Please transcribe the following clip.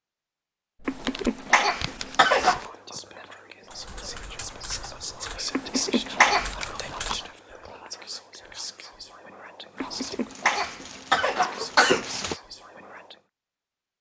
(no speech)